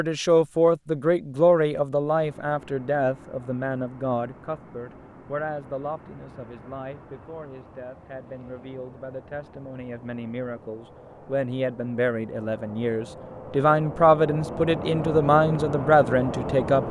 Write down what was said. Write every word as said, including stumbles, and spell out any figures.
to show forth the great glory of the life after death of the man of God, Cuthbert, whereas the loftiness of his life before his death had been revealed by the testimony of many miracles, when he had been buried eleven years. Divine Providence put it into the minds of the brethren to take up